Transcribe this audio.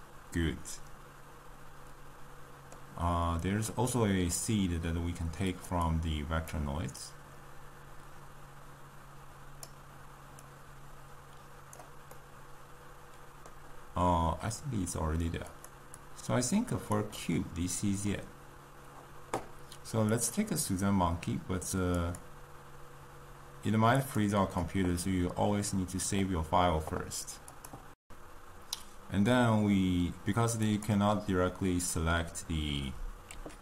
Good. There's also a seed that we can take from the vector noise. I think it's already there. So I think for cube, this is it. So let's take a Suzanne monkey, but it might freeze our computer, so you always need to save your file first. And then because they cannot directly select the